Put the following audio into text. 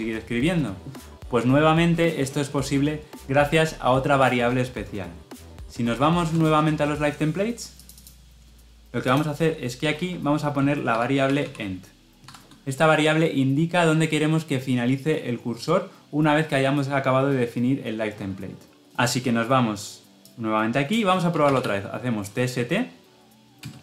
seguir escribiendo? Pues nuevamente esto es posible gracias a otra variable especial. Si nos vamos nuevamente a los live templates, lo que vamos a hacer es que aquí vamos a poner la variable end. Esta variable indica dónde queremos que finalice el cursor una vez que hayamos acabado de definir el live template. Así que nos vamos nuevamente aquí y vamos a probarlo otra vez. Hacemos tst